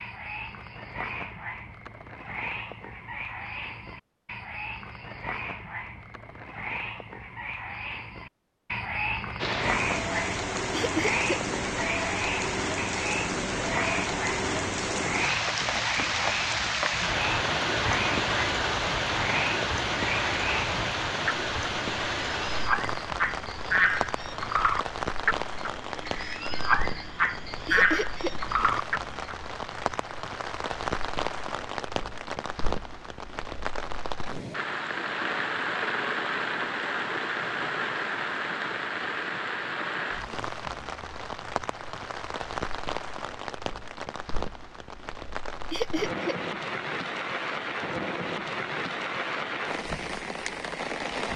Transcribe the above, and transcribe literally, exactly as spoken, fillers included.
(no speech)